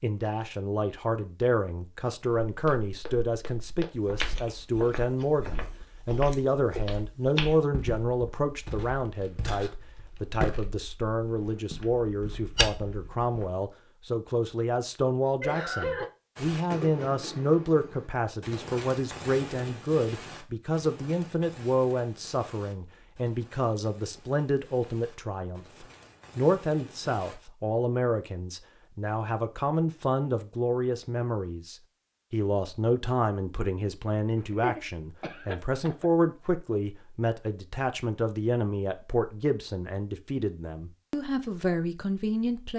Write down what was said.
In dash and light-hearted daring, Custer and Kearny stood as conspicuous as Stuart and Morgan, and on the other hand, no Northern general approached the Roundhead type, the type of the stern religious warriors who fought under Cromwell, so closely as Stonewall Jackson. We have in us nobler capacities for what is great and good because of the infinite woe and suffering, and because of the splendid ultimate triumph. North and South, all Americans, now have a common fund of glorious memories. He lost no time in putting his plan into action, and pressing forward quickly, met a detachment of the enemy at Port Gibson and defeated them. You have a very convenient place.